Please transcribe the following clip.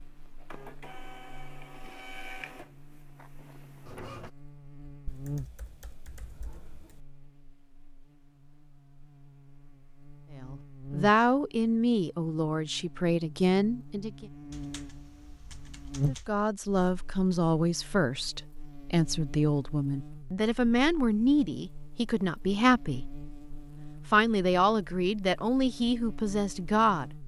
Thou in me, O Lord, she prayed again and again. If God's love comes always first, answered the old woman. That if a man were needy, he could not be happy. Finally, they all agreed that only he who possessed God